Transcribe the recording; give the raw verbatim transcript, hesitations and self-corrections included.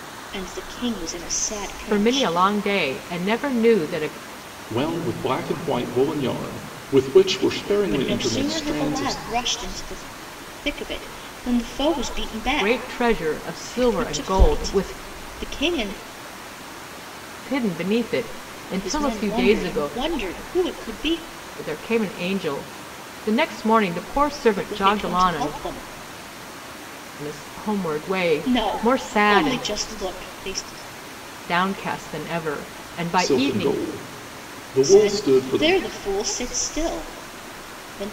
And the king was in a sad pinch. For many a long day, and never knew that a... Wound with black and white woolen yarn, with which were sparingly intermixed strands of... lad rushed into the thick of it, when the foe was beaten back. Great treasure of silver and gold, with... The king and... hidden beneath it, until a few days ago... wondered who it could be. But there came an angel. The next morning, the poor servant jogged along on his homeward way, no, more sad only and just look, downcast than ever, and by Silk evening, and the wall stood for there the fool sits still.